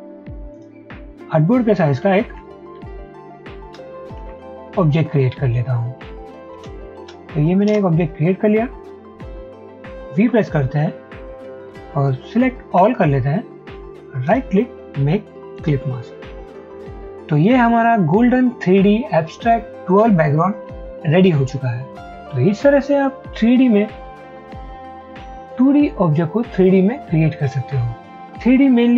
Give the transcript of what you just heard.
Hardboard के size का एक ऑब्जेक्ट क्रिएट कर लेता हूँ। तो ये मैंने एक ऑब्जेक्ट क्रिएट कर लिया। वी प्रेस करते हैं और सिलेक्ट ऑल कर लेते हैं, right click, make clip mask. तो ये हमारा golden 3D abstract dual background ready हो चुका है। तो इस तरह से आप 3D में 2D ऑब्जेक्ट को 3D में क्रिएट कर सकते हो। 3D mainly